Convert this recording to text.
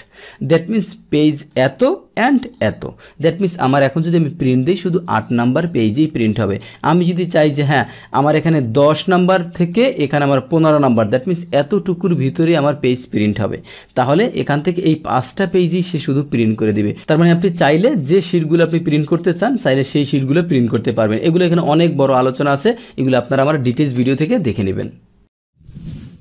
That means page এত and এত। That means আমার এখন যদি আমি প্রিন্ট দিই শুধু 8 নাম্বার পেজেই প্রিন্ট হবে। আমি যদি চাই যে হ্যাঁ আমার এখানে 10 নাম্বার থেকে এখানে আমার 15 নাম্বার, দ্যাট মিন্স এতটুকুর ভিতরে আমার পেজ প্রিন্ট হবে, তাহলে এখান থেকে এই 5টা পেজই সে শুধু প্রিন্ট করে দিবে। তার মানে আপনি চাইলে যে শিটগুলো আপনি প্রিন্ট করতে চান চাইলে সেই শিটগুলো প্রিন্ট করতে পারবেন। এগুলো এখানে অনেক বড় আলোচনা আছে, এগুলো আপনারা আমার ডিটেইলস ভিডিও থেকে দেখে নেবেন।